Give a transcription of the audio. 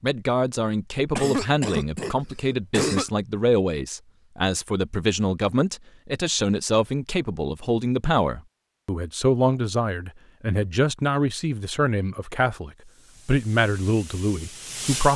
Red Guards are incapable of handling a complicated business like the railways. As for the provisional government, it has shown itself incapable of holding the power. Who had so long desired, and had just now received the surname of Catholic, but it mattered little to Louis, who